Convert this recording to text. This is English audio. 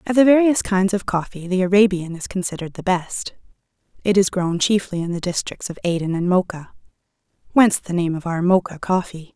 Of the various kinds of coffee, the Arabian is considered the best. It is grown chiefly in the districts of Aden and Mocha, whence the name of our Mocha coffee.